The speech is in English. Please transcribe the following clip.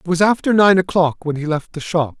It was after 9 o'clock when he left the shop.